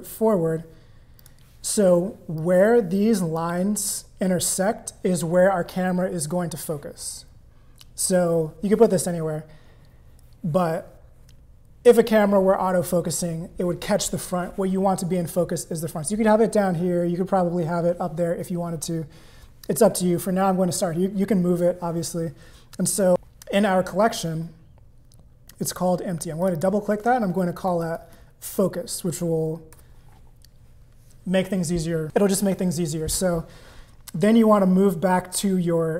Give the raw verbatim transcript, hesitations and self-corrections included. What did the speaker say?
forward. So where these lines intersect is where our camera is going to focus. So you could put this anywhere, but if a camera were auto-focusing, it would catch the front. What you want to be in focus is the front. So you could have it down here. You could probably have it up there if you wanted to. It's up to you. For now, I'm going to start. You, you can move it, obviously. And so in our collection, it's called empty. I'm going to double-click that, and I'm going to call that focus, which will make things easier. It'll just make things easier. So then you want to move back to your